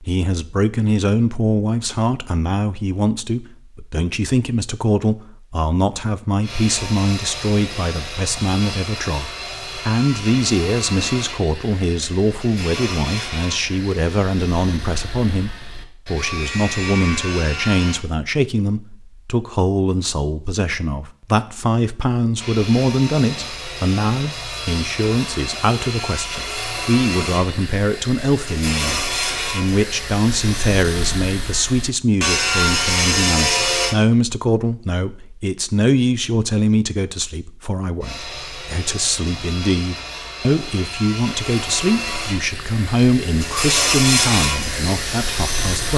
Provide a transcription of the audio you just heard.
He has broken his own poor wife's heart, and now he wants to... But don't you think it, Mr. Caudle. I'll not have my peace of mind destroyed by the best man that ever trod. And these ears, Mrs. Caudle, his lawful wedded wife, as she would ever and anon impress upon him, for she was not a woman to wear chains without shaking them, took whole and sole possession of. That £5 would have more than done it, and now insurance is out of the question. We would rather compare it to an elfin meal, in which dancing fairies made the sweetest music for infirm humanity. No, Mr. Caudle, no, it's no use your telling me to go to sleep, for I won't. Go to sleep indeed. Oh, if you want to go to sleep, you should come home in Christian time, not at 12:30.